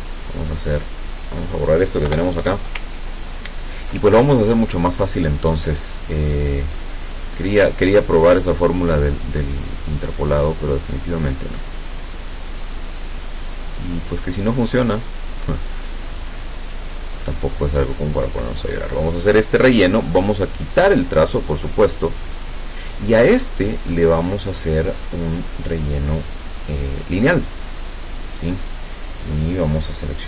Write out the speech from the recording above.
Vamos a borrar esto que tenemos acá. Y pues lo vamos a hacer mucho más fácil entonces. Quería probar esa fórmula del interpolado, pero definitivamente no. Y pues que si no funciona, tampoco es algo como para ponernos a llorar. Vamos a hacer este relleno, vamos a quitar el trazo, por supuesto, y a este le vamos a hacer un relleno lineal, ¿sí? Y vamos a seleccionar